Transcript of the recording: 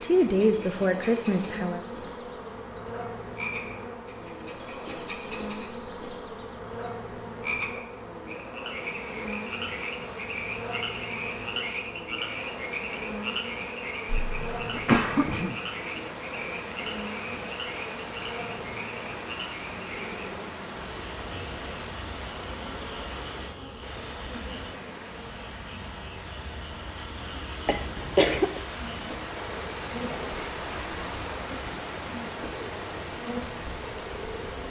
2 days before Christmas, however.